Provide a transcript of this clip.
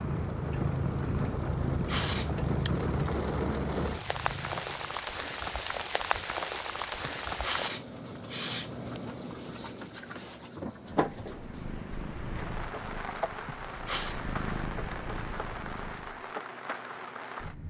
(no speech)